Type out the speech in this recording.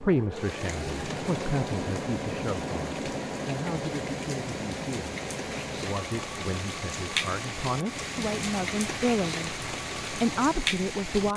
Pray, Mr. Sheridan, what happened to future Sheriff, and how did it begin to be here? Was it when he set his heart upon it? Right, Muggins, earlier. And opposite it was the